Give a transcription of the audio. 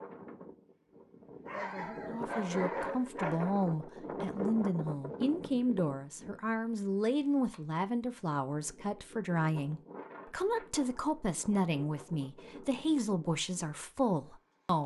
Who offers you a comfortable home at Lindenholm? In came Doris, her arms laden with lavender flowers cut for drying. Come up to the coppice nutting with me. The hazel bushes are full.